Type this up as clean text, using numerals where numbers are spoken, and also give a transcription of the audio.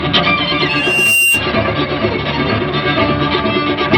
(no speech)